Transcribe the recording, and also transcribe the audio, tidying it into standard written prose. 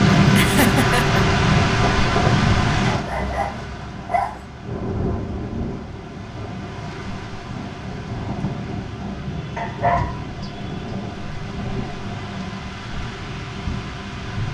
(no speech)